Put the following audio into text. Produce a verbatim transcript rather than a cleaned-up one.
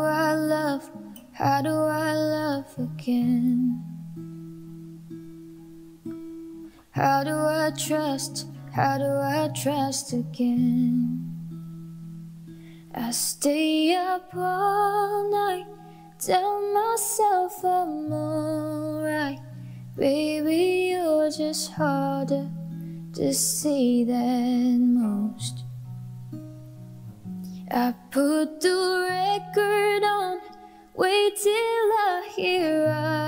I love, how do I love again? How do I trust, how do I trust again? I stay up all night, tell myself I'm alright. Baby, you're just harder to see than most. I put the record on, wait till I hear I